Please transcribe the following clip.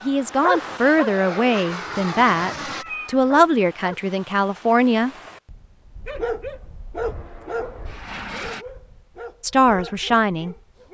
He has gone further away than that, to a lovelier country than California. Stars were shining.